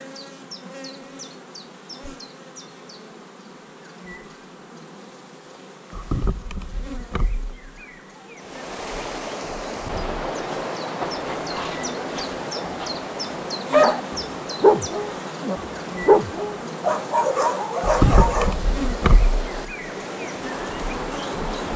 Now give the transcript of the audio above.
(no speech)